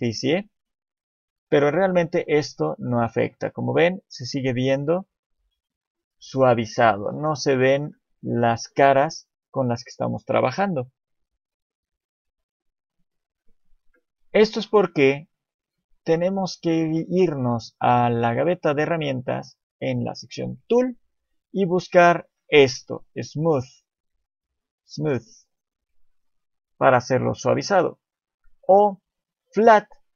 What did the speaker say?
superficie, pero realmente esto no afecta. Como ven, se sigue viendo suavizado, no se ven las caras con las que estamos trabajando. Esto es porque tenemos que irnos a la gaveta de herramientas en la sección Tool y buscar esto, Smooth, para hacerlo suavizado, o Flat